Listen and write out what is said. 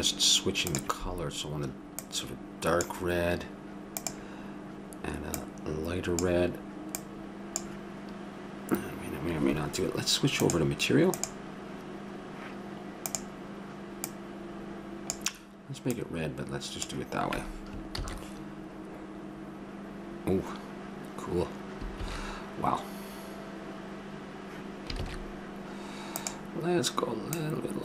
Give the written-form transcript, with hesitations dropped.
Just switching the color, so I want a sort of dark red and a lighter red. I may or may not do it. Let's switch over to material. Let's make it red, but let's just do it that way. Oh, cool. Wow. Let's go a little bit